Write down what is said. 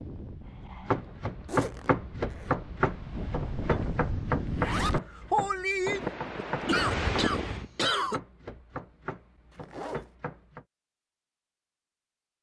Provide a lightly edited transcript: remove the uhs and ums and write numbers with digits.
(no speech)